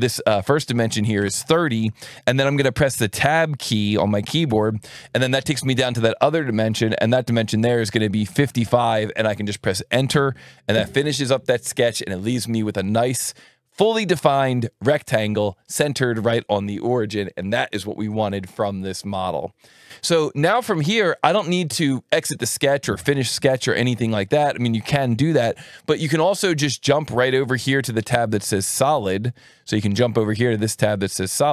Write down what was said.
this first dimension here is 30, and then I'm going to press the tab key on my keyboard, and then that takes me down to that other dimension, and that dimension there is going to be 55, and I can just press enter, and that finishes up that sketch, and it leaves me with a nice, fully defined rectangle centered right on the origin, and that is what we wanted from this model. So now from here, I don't need to exit the sketch or finish sketch or anything like that. I mean, you can do that, but you can also just jump right over here to the tab that says solid. So you can jump over here to this tab that says solid.